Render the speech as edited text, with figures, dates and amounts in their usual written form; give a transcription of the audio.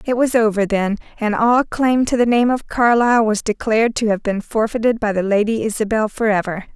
It was over then, and all claim to the name of Carlyle was declared to have been forfeited by the Lady Isabel forever.